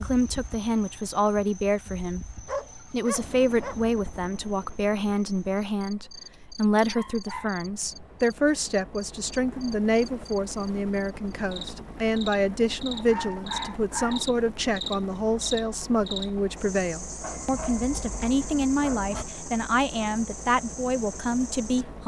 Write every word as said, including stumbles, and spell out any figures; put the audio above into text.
Glim took the hen which was already bared for him. It was a favorite way with them to walk bare hand in bare hand, and led her through the ferns. Their first step was to strengthen the naval force on the American coast, and by additional vigilance to put some sort of check on the wholesale smuggling which prevailed. More convinced of anything in my life than I am that that boy will come to be